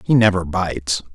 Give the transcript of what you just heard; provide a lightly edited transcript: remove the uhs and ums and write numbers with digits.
He never bites.